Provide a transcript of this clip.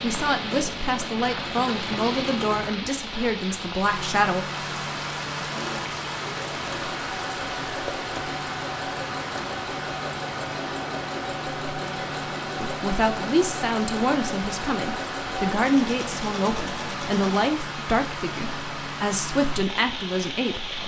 He saw it wisp past the light throng, come over the door, and disappear against the black shadow. Without the least sound to warn us of his coming, the garden gate swung open, and a lithe, dark figure, as swift and active as an ape,